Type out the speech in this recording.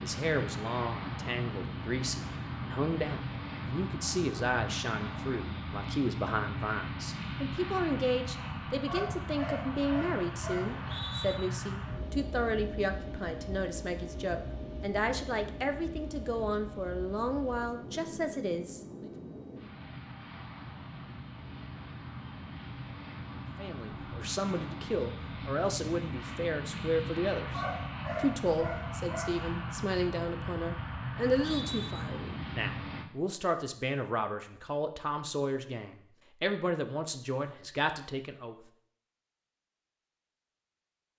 His hair was long and tangled and greasy and hung down, and you could see his eyes shining through like he was behind vines. When people are engaged, they begin to think of being married soon, said Lucy, too thoroughly preoccupied to notice Maggie's joke. And I should like everything to go on for a long while, just as it is. Family, or somebody to kill, or else it wouldn't be fair and square for the others. Too tall, said Stephen, smiling down upon her, and a little too fiery. Now, we'll start this band of robbers and call it Tom Sawyer's Gang. Everybody that wants to join has got to take an oath.